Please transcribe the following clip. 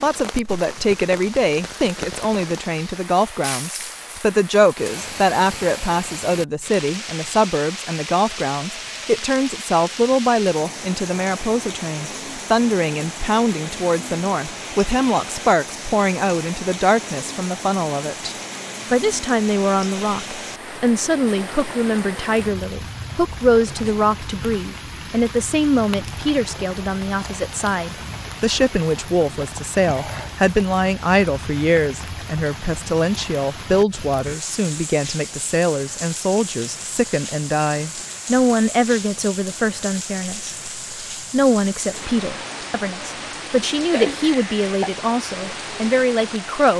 Lots of people that take it every day think it's only the train to the golf grounds. But the joke is that after it passes out of the city and the suburbs and the golf grounds, it turns itself little by little into the Mariposa train, thundering and pounding towards the north, with hemlock sparks pouring out into the darkness from the funnel of it. By this time they were on the rock, and suddenly Hook remembered Tiger Lily. Hook rose to the rock to breathe, and at the same moment Peter scaled it on the opposite side. The ship in which Wolf was to sail had been lying idle for years, and her pestilential bilge waters soon began to make the sailors and soldiers sicken and die. No one ever gets over the first unfairness. No one except Peter. But she knew that he would be elated also, and very likely Crow